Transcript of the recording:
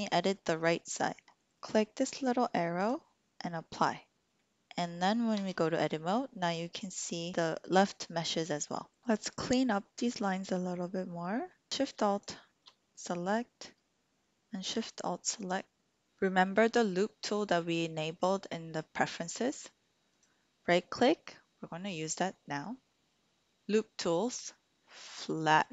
edit the right side. Click this little arrow and apply. And then when we go to edit mode, now you can see the left meshes as well. Let's clean up these lines a little bit more. Shift-Alt, select, and Shift-Alt, select. Remember the loop tool that we enabled in the preferences? Right-click, we're going to use that now. Loop tools, flatten.